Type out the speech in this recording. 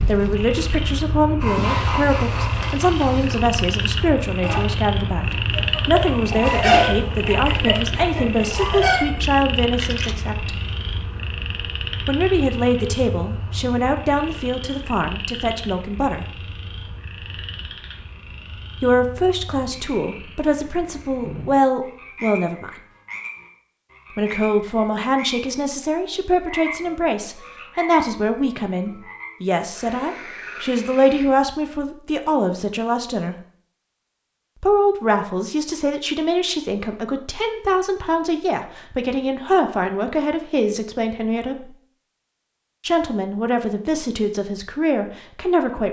There were religious pictures of holy glory, prayer books, and some volumes of essays of a spiritual nature were scattered about. Nothing was there to indicate that the occupant was anything but a simple, sweet child of innocence, except... When Ruby had laid the table, she went out down the field to the farm to fetch milk and butter. "You're a first-class tool, but as a principal, well, never mind. When a cold, formal handshake is necessary, she perpetrates an embrace, and that is where we come in." "Yes," said I, "she is the lady who asked me for the olives at your last dinner." "Poor old Raffles used to say that she diminished his income a good £10,000 a year by getting in her fine work ahead of his," explained Henrietta. "Gentlemen, whatever the vicissitudes of his career, can never quite